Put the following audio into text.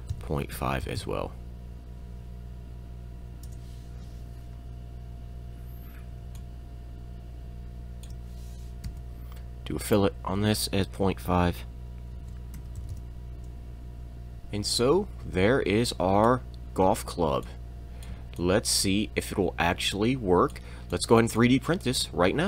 0.5 as well. Do a fillet on this as 0.5. And so there is our golf club. Let's see if it will actually work. Let's go ahead and 3D print this right now.